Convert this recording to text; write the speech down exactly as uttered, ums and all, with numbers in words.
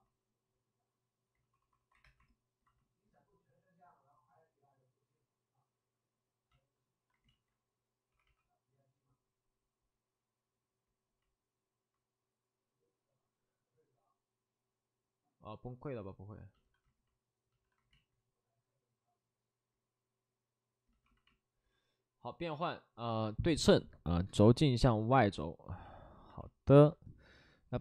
哦，崩溃了吧？不会。好，变换，呃，对称，呃，轴径向 Y 轴。好的。